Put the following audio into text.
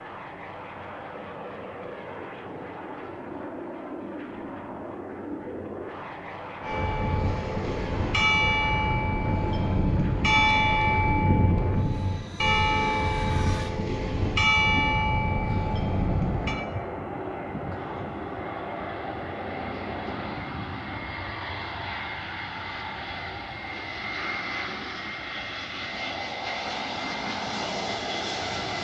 (no speech)